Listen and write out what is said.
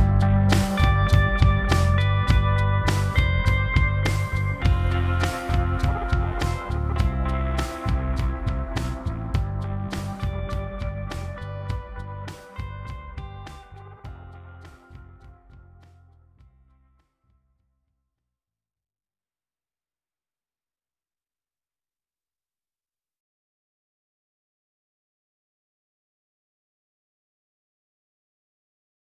(no speech)